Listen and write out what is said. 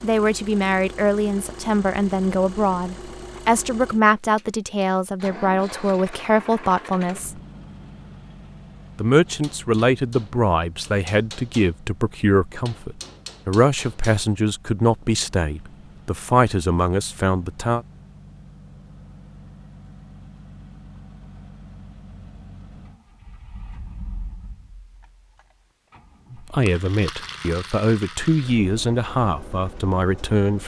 They were to be married early in September and then go abroad. Esterbrook mapped out the details of their bridal tour with careful thoughtfulness. The merchants related the bribes they had to give to procure comfort. A rush of passengers could not be stayed. The fighters among us found the task. I ever met here for over 2 years and a half after my return